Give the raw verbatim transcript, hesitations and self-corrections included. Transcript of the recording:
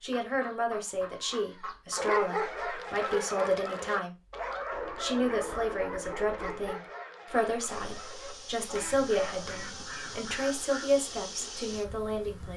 She had heard her mother say that she, Estrella, might be sold at any time. She knew that slavery was a dreadful thing. Further side, just as Sylvia had done, and traced Sylvia's steps to near the landing place.